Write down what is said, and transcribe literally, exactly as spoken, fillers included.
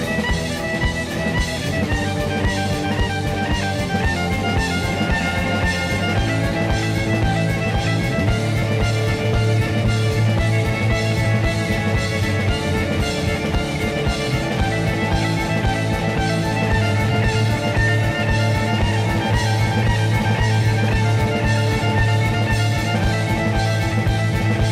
(no speech)